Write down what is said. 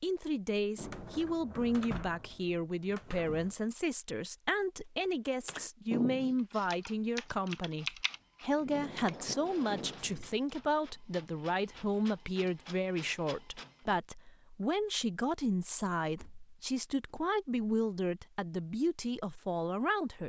In 3 days, he will bring you back here with your parents and sisters and any guests you may invite in your company. Helga had so much to think about that the ride home appeared very short. But when she got inside, she stood quite bewildered at the beauty of all around her.